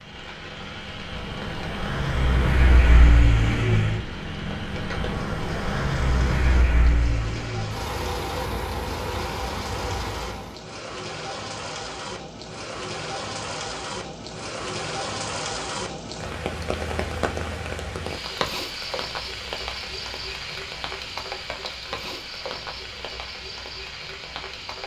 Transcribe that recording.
(no speech)